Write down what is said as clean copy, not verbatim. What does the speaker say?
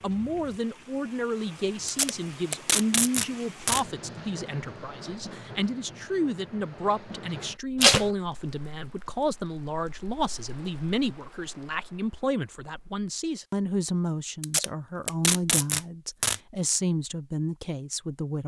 A more than ordinarily gay season gives unusual profits to these enterprises, and it is true that an abrupt and extreme falling off in demand would cause them large losses and leave many workers lacking employment for that one season. And whose emotions are her only guides, as seems to have been the case with the widow